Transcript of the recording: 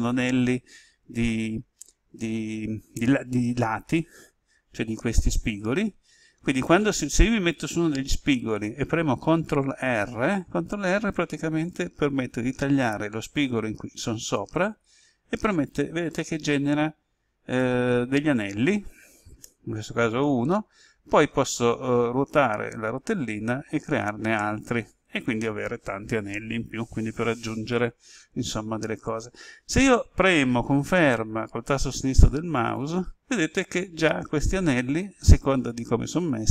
anelli di lati, cioè di questi spigoli. Quindi quando se io mi metto su uno degli spigoli e premo CTRL R praticamente permette di tagliare lo spigolo in cui sono sopra e permette, vedete che genera degli anelli, in questo caso uno, poi posso ruotare la rotellina e crearne altri e quindi avere tanti anelli in più, quindi per aggiungere insomma delle cose. Se io premo conferma col tasto sinistro del mouse, vedete che già questi anelli, a seconda di come sono messi,